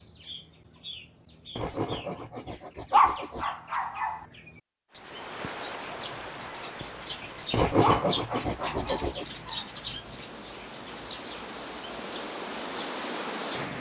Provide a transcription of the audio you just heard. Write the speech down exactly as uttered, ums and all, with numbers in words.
(no speech)